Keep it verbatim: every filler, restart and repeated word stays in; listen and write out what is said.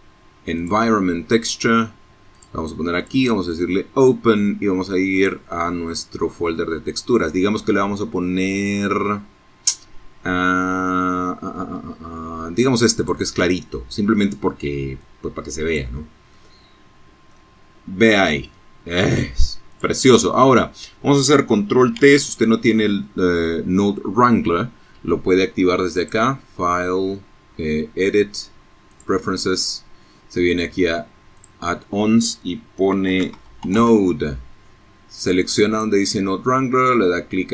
environment texture. Vamos a poner aquí, vamos a decirle open y vamos a ir a nuestro folder de texturas. Digamos que le vamos a poner, uh, uh, uh, uh, uh, digamos este porque es clarito, simplemente porque, pues para que se vea, ¿no? Ve ahí, es precioso. Ahora, vamos a hacer control T. Si usted no tiene el uh, Node Wrangler, lo puede activar desde acá. File, eh, Edit, Preferences. Se viene aquí a Add-ons y pone Node. Selecciona donde dice Node Wrangler, le da clic